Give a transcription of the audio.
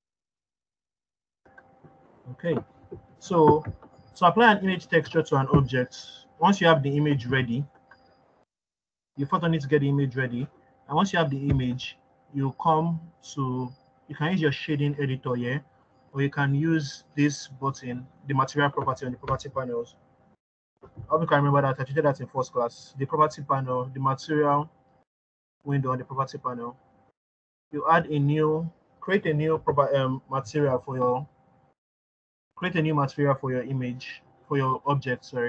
Okay, so apply an image texture to an object. Once you have the image ready, you first need to get the image ready. And once you have the image, you can use your shading editor here, or you can use this button, the material property on the property panels. I hope you can remember that I treated that in first class. The property panel, the material window on the property panel. You create a new material for your image, for your object, sorry.